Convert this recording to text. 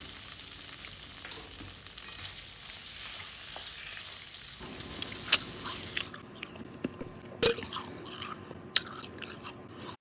(no speech)